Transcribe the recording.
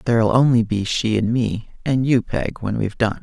There'll only be she and me, and you, Peg, when we've done.